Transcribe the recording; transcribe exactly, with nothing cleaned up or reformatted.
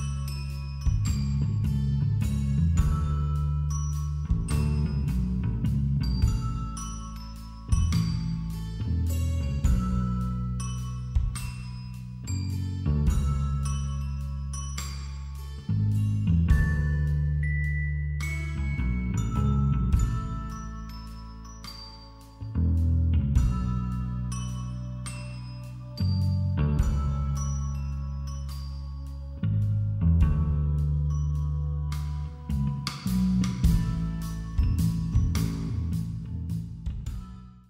(no speech)